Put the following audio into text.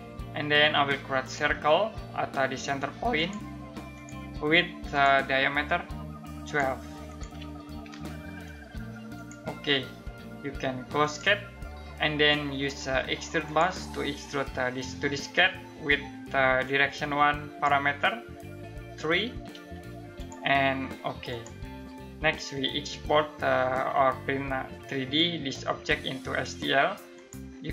and then I will create circle at the center point with diameter 12. Okay, you can close cat and then use extrude bus to extrude this cat with direction 1 parameter 3, and okay. Next we export or print 3D this object into STL. You